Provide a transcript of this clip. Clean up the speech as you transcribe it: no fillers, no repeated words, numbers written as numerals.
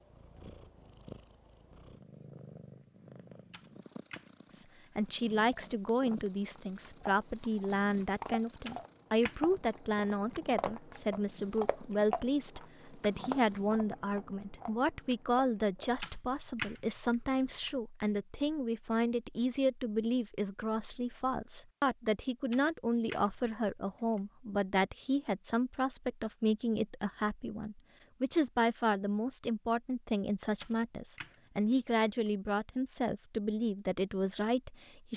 And she likes to go into these things property, land, that kind of thing. I approve that plan altogether, said Mr. Brooke, well pleased that he had won the argument. What we call the just possible is sometimes true, and the thing we find it easier to believe is grossly false. He thought that he could not only offer her a home, but that he had some prospect of making it a happy one, which is by far the most important thing in such matters, and he gradually brought himself to believe that it was right he